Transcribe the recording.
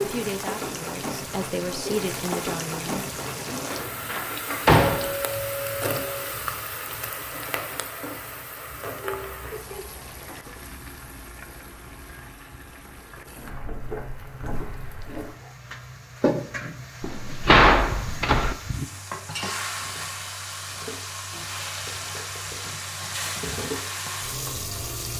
A few days afterwards, as they were seated in the drawing room,